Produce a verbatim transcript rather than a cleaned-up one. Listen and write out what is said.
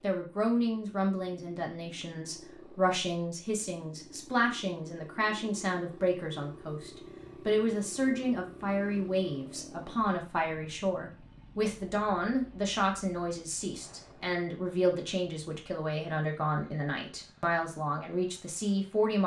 There were groanings, rumblings, and detonations, rushings, hissings, splashings, and the crashing sound of breakers on the coast. But it was a surging of fiery waves upon a fiery shore. With the dawn, the shocks and noises ceased, and revealed the changes which Kilauea had undergone in the night, miles long, and reached the sea forty